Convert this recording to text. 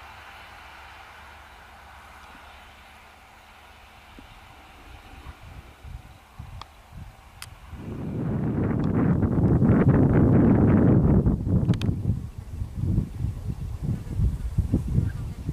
(no speech)